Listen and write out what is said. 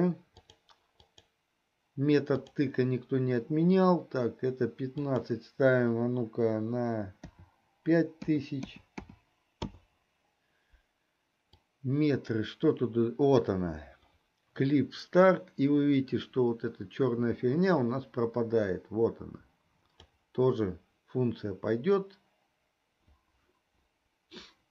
Метод тыка никто не отменял. Так, это 15 ставим, а ну-ка, на 5000. Метры, что тут? Вот она. Клип старт. И вы видите, что вот эта черная фигня у нас пропадает. Вот она. Тоже функция пойдет.